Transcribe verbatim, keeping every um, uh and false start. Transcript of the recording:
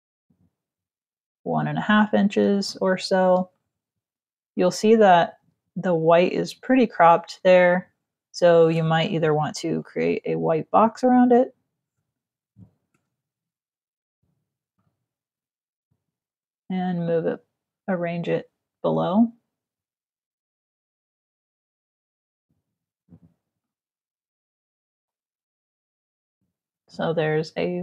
one and a half inches or so, you'll see that the white is pretty cropped there. So you might either want to create a white box around it, and move it, arrange it below. So there's a